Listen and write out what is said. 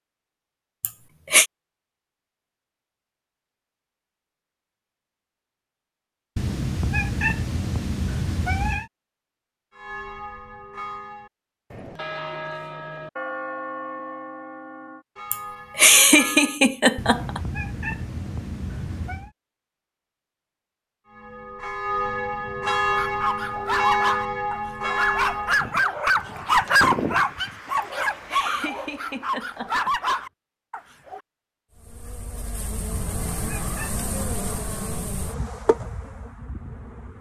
(no speech)